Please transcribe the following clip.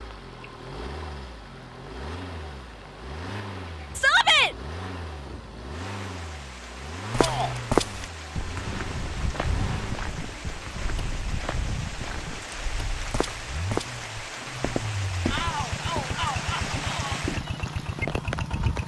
Stop it!